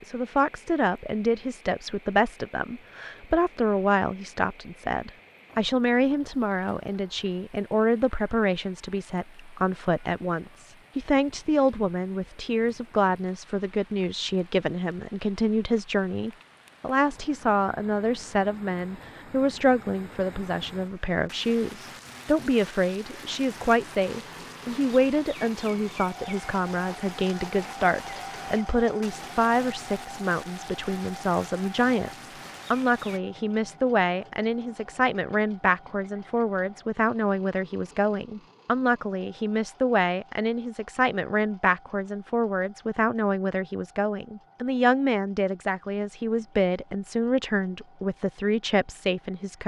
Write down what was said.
So the fox stood up and did his steps with the best of them, but after a while he stopped and said, "I shall marry him tomorrow," ended she, and ordered the preparations to be set on foot at once. He thanked the old woman with tears of gladness for the good news she had given him, and continued his journey. At last he saw another set of men who were struggling for the possession of a pair of shoes. "Don't be afraid, she is quite safe." And he waited until he thought that his comrades had gained a good start, and put at least 5 or 6 mountains between themselves and the giants. Unluckily, he missed the way, and in his excitement ran backwards and forwards without knowing whither he was going. And the young man did exactly as he was bid, and soon returned with the 3 chips safe in his coat.